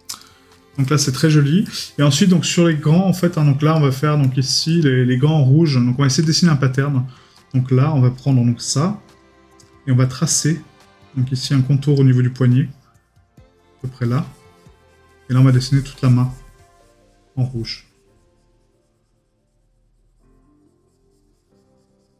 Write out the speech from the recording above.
Donc là c'est très joli. Et ensuite donc sur les gants en fait, hein, donc là on va faire donc ici les gants en rouge. Donc on va essayer de dessiner un pattern. Donc là on va prendre donc ça et on va tracer donc ici un contour au niveau du poignet, à peu près là. Et là on va dessiner toute la main en rouge.